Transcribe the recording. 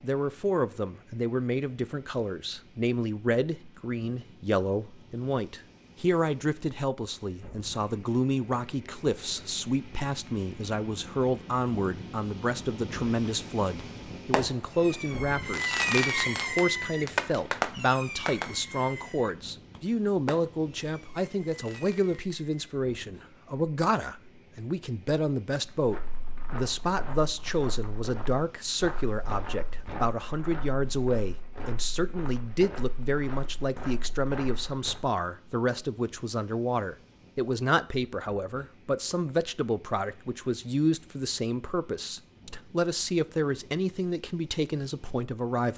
There were 4 of them, and they were made of different colors, namely red, green, yellow, and white. Here I drifted helplessly and saw the gloomy rocky cliffs sweep past me as I was hurled onward on the breast of the tremendous flood. It was enclosed in wrappers made of some coarse kind of felt, bound tight with strong cords. Do you know, Melek, old chap, I think that's a regular piece of inspiration. A regatta, and we can bet on the best boat. The spot thus chosen was a dark, circular object about 100 yards away, and certainly did look very much like the extremity of some spar, the rest of which was under water. It was not paper, however, but some vegetable product which was used for the same purpose. Let us see if there is anything that can be taken as a point of arrival.